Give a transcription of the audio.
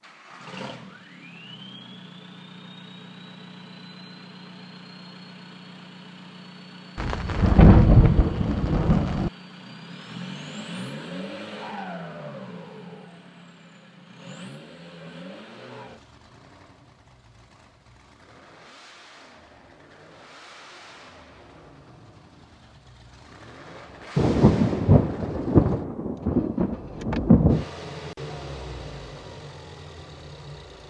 (no speech)